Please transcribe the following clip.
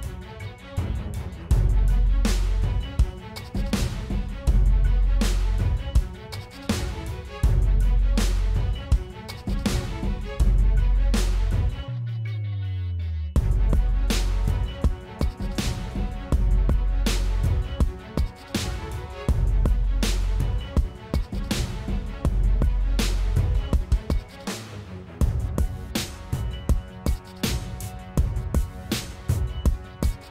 (no speech)